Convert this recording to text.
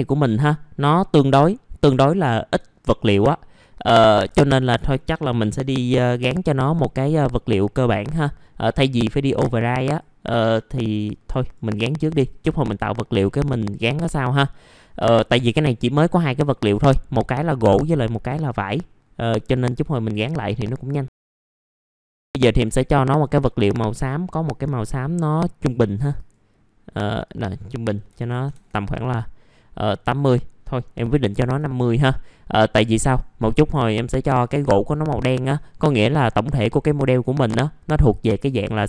của mình ha, nó tương đối là ít vật liệu á, cho nên là thôi chắc là mình sẽ đi gán cho nó một cái vật liệu cơ bản ha, thay vì phải đi override á, thì thôi mình gán trước đi, chút hồi mình tạo vật liệu cái mình gán nó sau ha. Tại vì cái này chỉ mới có 2 cái vật liệu thôi, một cái là gỗ với lại một cái là vải, cho nên chút hồi mình gán lại thì nó cũng nhanh. Bây giờ thì mình sẽ cho nó một cái vật liệu màu xám, có một cái màu xám nó trung bình ha, là trung bình cho nó tầm khoảng là 80. Thôi em quyết định cho nó 50 ha. Tại vì sao? Một chút hồi em sẽ cho cái gỗ của nó màu đen á, có nghĩa là tổng thể của cái model của mình á, nó thuộc về cái dạng là